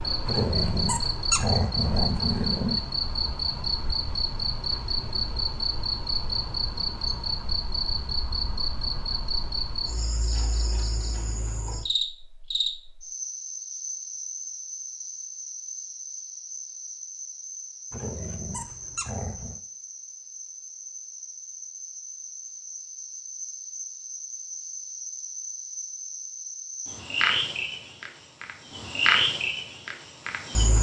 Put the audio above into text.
(no speech)